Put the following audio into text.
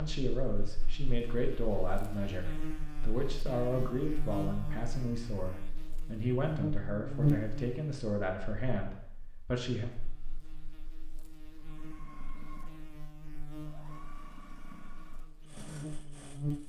When she arose, she made great dole out of measure. The which sorrow grieved Balin passingly sore, and he went unto her for to have taken the sword out of her hand, but she